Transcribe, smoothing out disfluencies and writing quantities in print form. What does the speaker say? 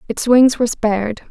Its wings were spared,